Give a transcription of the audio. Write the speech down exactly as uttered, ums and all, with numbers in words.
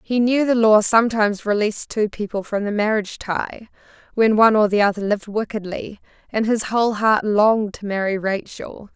He knew the law sometimes released two people from the marriage tie, when one or the other lived wickedly, and his whole heart longed to marry Rachel.